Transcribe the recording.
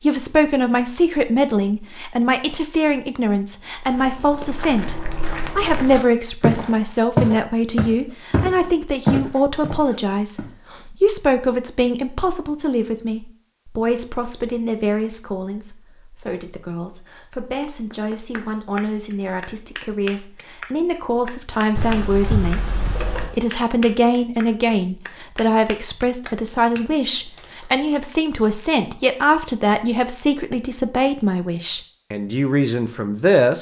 You have spoken of my secret meddling, and my interfering ignorance, and my false assent. I have never expressed myself in that way to you, and I think that you ought to apologize. You spoke of its being impossible to live with me. Boys prospered in their various callings. So did the girls, for Bess and Josie won honours in their artistic careers, and in the course of time found worthy mates. It has happened again and again that I have expressed a decided wish, and you have seemed to assent, yet after that you have secretly disobeyed my wish. And you reason from this